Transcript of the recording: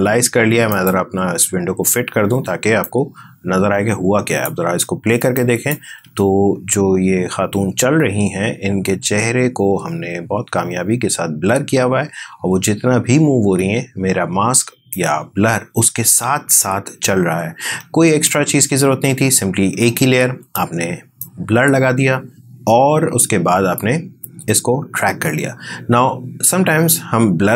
Lies कर लिया। मैं ज़रा अपना इस विंडो को फिट कर दूं ताकि आपको नज़र आए कि हुआ क्या है। आप ज़रा इसको प्ले करके देखें तो जो ये खातून चल रही हैं इनके चेहरे को हमने बहुत कामयाबी के साथ ब्लर किया हुआ है और वो जितना भी मूव हो रही हैं मेरा मास्क या ब्लर उसके साथ साथ चल रहा है। कोई एक्स्ट्रा चीज़ की ज़रूरत नहीं थी, सिंपली एक ही लेयर आपने ब्लर लगा दिया और उसके बाद आपने इसको ट्रैक कर लिया। नाउ समटाइम्स हम ब्लर